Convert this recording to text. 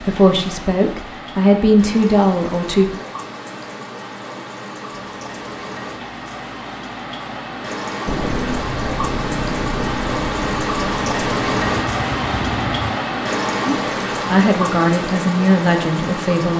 Before she spoke, I had been too dull or too... I had regarded as a mere legend or fable